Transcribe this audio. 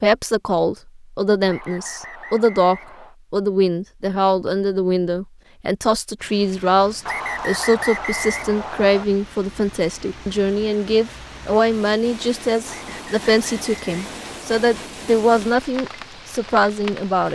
Perhaps the cold, or the dampness, or the dark, or the wind that howled under the window and tossed the trees roused a sort of persistent craving for the fantastic journey and give away money just as the fancy took him, so that there was nothing surprising about it.